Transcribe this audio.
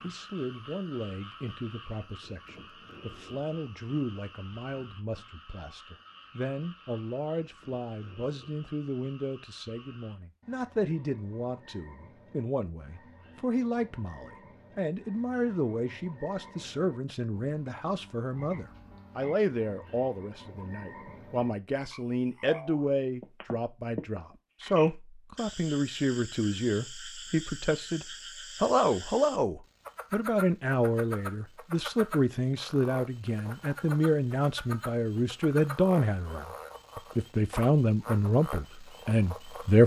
He slid one leg into the proper section. The flannel drew like a mild mustard plaster. Then a large fly buzzed in through the window to say good morning. Not that he didn't want to, in one way, for he liked Molly, and admired the way she bossed the servants and ran the house for her mother. I lay there all the rest of the night, while my gasoline ebbed away drop by drop. So, clapping the receiver to his ear, he protested, "Hello, hello!" But about an hour later, the slippery thing slid out again at the mere announcement by a rooster that dawn had arrived, if they found them unrumpled, and therefore